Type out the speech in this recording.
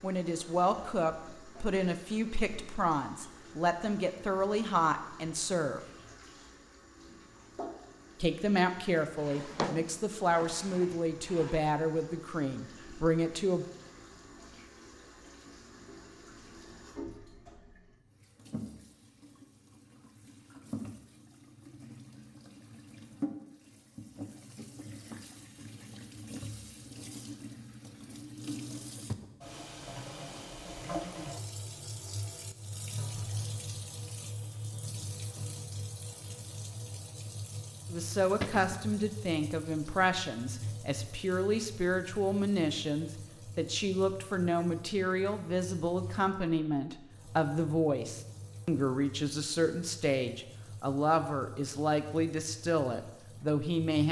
When it is well cooked, put in a few picked prawns. Let them get thoroughly hot and serve. Take them out carefully. Mix the flour smoothly to a batter with the cream. Bring it to a was so accustomed to think of impressions as purely spiritual monitions that she looked for no material, visible accompaniment of the voice. Anger reaches a certain stage. A lover is likely to still it, though he may have